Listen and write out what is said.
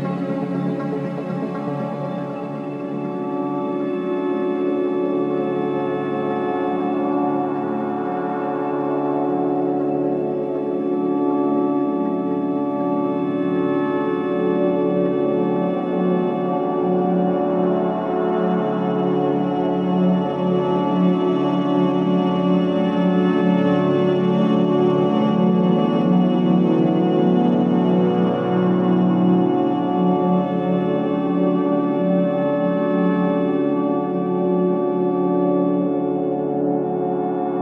(no speech)